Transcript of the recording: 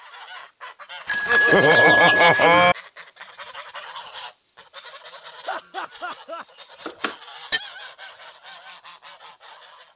(no speech)